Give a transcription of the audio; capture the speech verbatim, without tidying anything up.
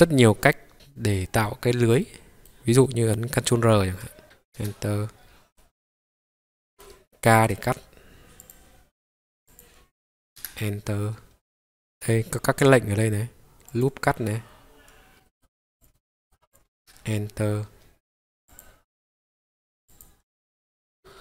rất nhiều cách để tạo cái lưới. Ví dụ như ấn Ctrl R chẳng hạn, Enter, K để cắt, Enter. Đây có các cái lệnh ở đây này, loop cắt này, Enter.